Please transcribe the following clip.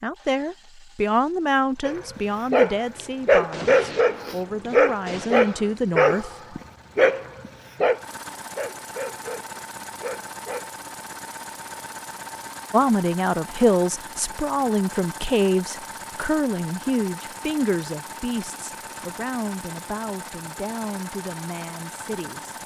Out there, beyond the mountains, beyond the Dead Sea bottoms, over the horizon and to the north. Vomiting out of hills, sprawling from caves, curling huge fingers of beasts around and about and down to the man cities.